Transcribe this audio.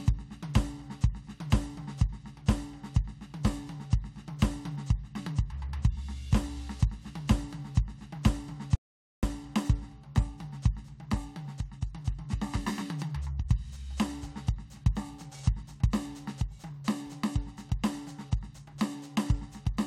(no speech)